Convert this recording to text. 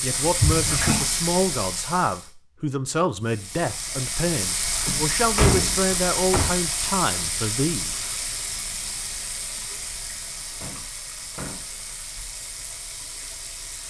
Yet what mercy should the small gods have, who themselves made death and pain, or shall they restrain their all-time time for thee?